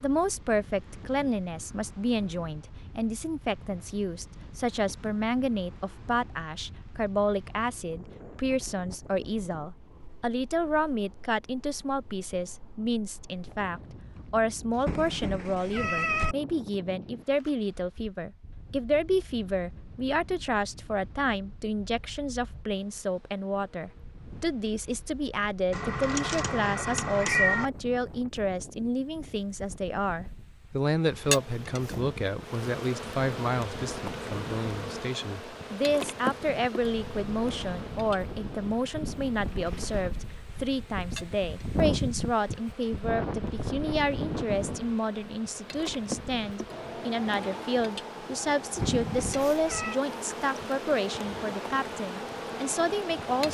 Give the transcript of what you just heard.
The most perfect cleanliness must be enjoined, and disinfectants used, such as permanganate of potash, carbolic acid, Pearson's or Izal. A little raw meat cut into small pieces, minced in fact, or a small portion of raw liver may be given if there be little fever. If there be fever, we are to trust for a time to injections of plain soap and water. To this is to be added that the leisure class has also a material interest in leaving things as they are. The land that Philip had come to look at was at least 5 miles distant from William Station. This after every liquid motion, or, if the motions may not be observed, 3 times a day. Operations wrought in favor of the pecuniary interest in modern institutions tend, in another field, to substitute the soulless joint stock corporation for the captain, and so they make all